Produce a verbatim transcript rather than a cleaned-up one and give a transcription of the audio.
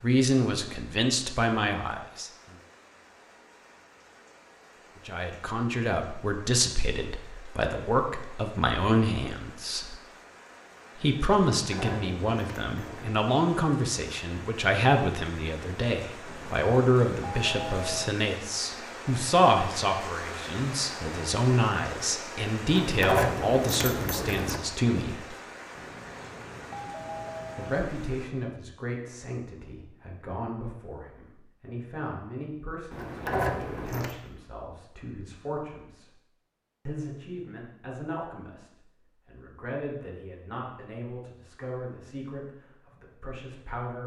Reason was convinced by my eyes, which I had conjured up, were dissipated by the work of my own hands. He promised to give me one of them in a long conversation which I had with him the other day, by order of the Bishop of Senés, who saw his operations with his own eyes, and detailed all the circumstances to me. The reputation of his great sanctity had gone before him, and he found many persons who attached themselves to his fortunes, his achievement as an alchemist, and regretted that he had not been able to discover the secret of the precious powder